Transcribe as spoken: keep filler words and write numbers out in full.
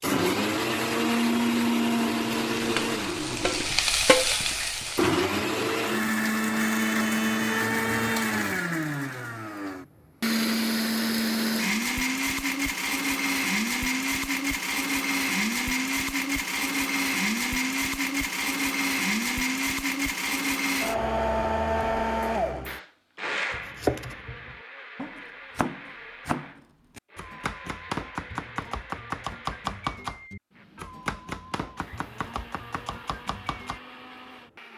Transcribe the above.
(no speech)